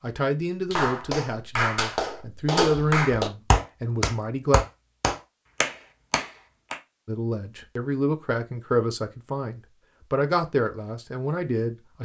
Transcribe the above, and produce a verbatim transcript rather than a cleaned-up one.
I tied the end of the rope to the hatchet handle and threw the other end down, and was mighty glad little ledge, every little crack and crevice I could find. But I got there at last, and when I did, I